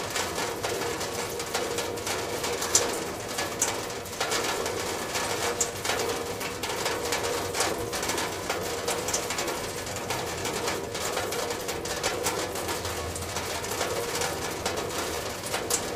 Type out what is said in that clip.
(no speech)